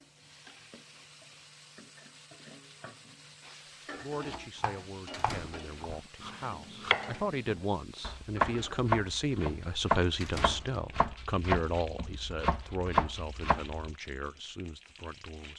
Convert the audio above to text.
Nor did she say a word to him in their walk to his house. I thought he did once, and if he has come here to see me, I suppose he does still. Come here at all, he said, throwing himself into an armchair as soon as the front door was